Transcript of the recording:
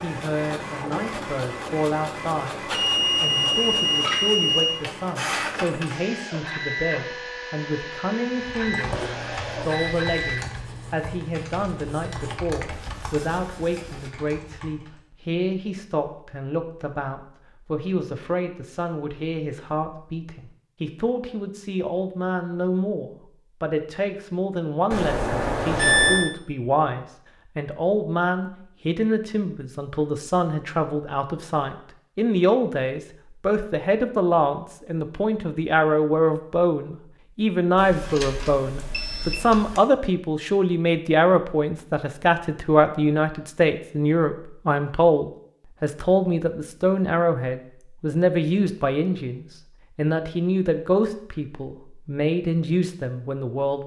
He heard a night bird call outside, and he thought it would surely wake the sun, so he hastened to the bed, and with cunning fingers stole the leggings, as he had done the night before, without waking the great sleep. Here he stopped and looked about, for he was afraid the sun would hear his heart beating. He thought he would see Old Man no more, but it takes more than one lesson to teach a fool to be wise, and Old Man hid in the timbers until the sun had travelled out of sight. In the old days, both the head of the lance and the point of the arrow were of bone. Even knives were of bone, but some other people surely made the arrow points that are scattered throughout the United States and Europe, I am told, has told me that the stone arrowhead was never used by Indians, and that he knew that ghost people made and used them when the world